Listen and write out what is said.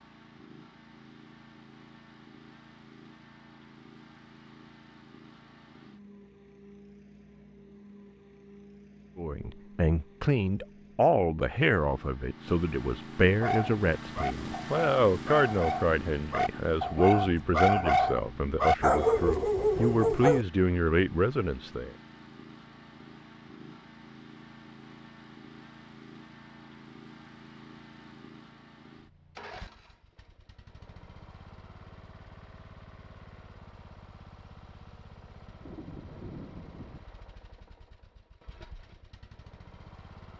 And cleaned all the hair off of it so that it was bare as a rat's tail. "Well, Cardinal," cried Henry, as Wolsey presented himself and the usher withdrew, "you were pleased during your late residence there."